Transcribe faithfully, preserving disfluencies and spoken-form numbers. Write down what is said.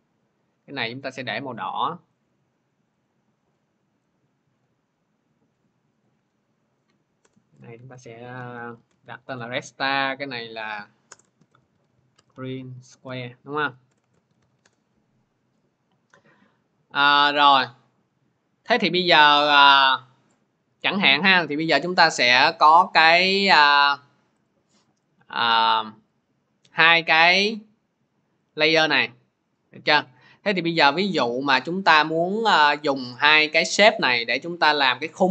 Cái này chúng ta sẽ để màu đỏ. Cái này chúng ta sẽ đặt tên là red star, cái này là green square, đúng không? À, rồi. Thế thì bây giờ à, chẳng hạn ha, thì bây giờ chúng ta sẽ có cái à, à, hai cái layer này, được chưa? Thế thì bây giờ ví dụ mà chúng ta muốn uh, dùng hai cái shape này để chúng ta làm cái khung